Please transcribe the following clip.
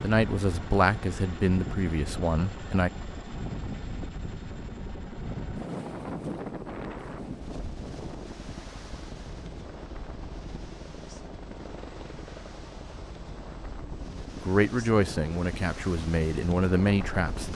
The night was as black as had been the previous one, and great rejoicing when a capture was made in one of the many traps